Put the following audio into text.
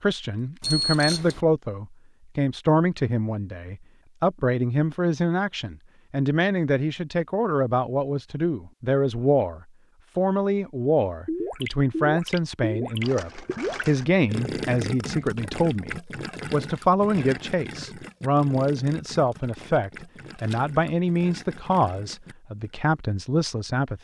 Christian, who commanded the Clotho, came storming to him one day, upbraiding him for his inaction, and demanding that he should take order about what was to do. There is war, formally war, between France and Spain in Europe. His game, as he'd secretly told me, was to follow and give chase. Rum was in itself an effect, and not by any means the cause, of the captain's listless apathy.